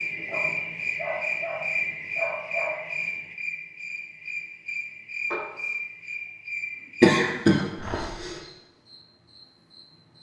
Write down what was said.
(no speech)